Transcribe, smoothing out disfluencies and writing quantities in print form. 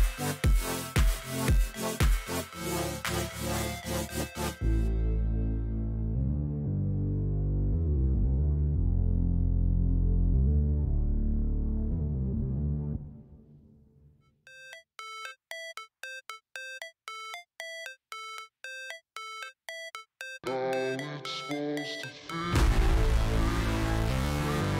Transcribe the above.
How it's supposed to feel.